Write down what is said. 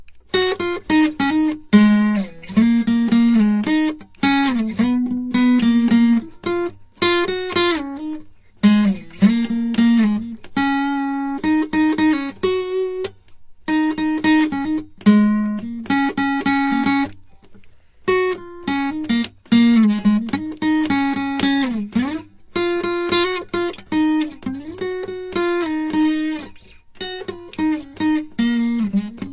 (no speech)